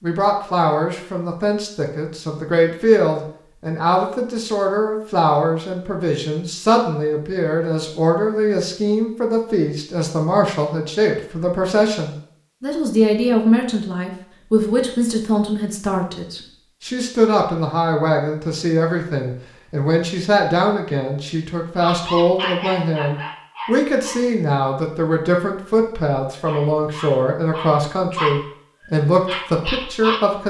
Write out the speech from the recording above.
We brought flowers from the fenced thickets of the great field, and out of the disorder of flowers and provisions suddenly appeared as orderly a scheme for the feast as the marshal had shaped for the procession. That was the idea of merchant life with which Mr. Thornton had started. She stood up in the high wagon to see everything, and when she sat down again, she took fast hold of my hand. We could see now that there were different footpaths from along shore and across country, and looked the picture of